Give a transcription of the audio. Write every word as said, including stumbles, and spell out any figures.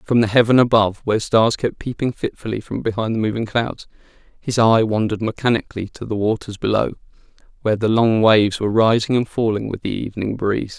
From the heaven above, where stars kept peeping fitfully from behind the moving clouds, his eye wandered mechanically to the waters below, where the long waves were rising and falling with the evening breeze.